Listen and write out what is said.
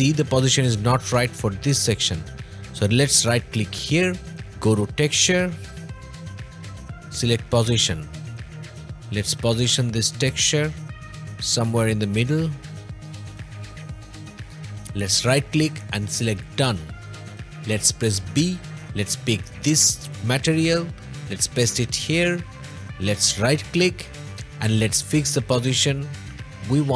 See, the position is not right for this section. So let's right click here, go to texture, select position. Let's position this texture somewhere in the middle. Let's right click and select done. Let's press B. Let's pick this material. Let's paste it here. Let's right click and let's fix the position we want.